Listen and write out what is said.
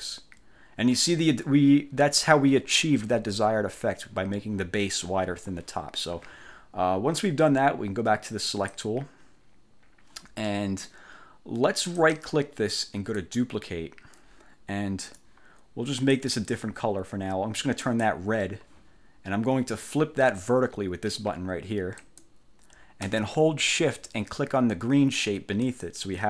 box. And you see that's how we achieved that desired effect, by making the base wider than the top. So once we've done that, we can go back to the select tool. And let's right click this and go to duplicate. And we'll just make this a different color for now. I'm just going to turn that red. And I'm going to flip that vertically with this button right here. And then hold shift and click on the green shape beneath it. So we have